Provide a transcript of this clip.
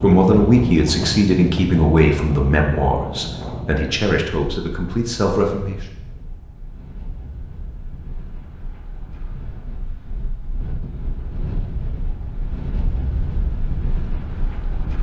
For more than a week he had succeeded in keeping away from the memoirs, and he cherished hopes of a complete self-reformation.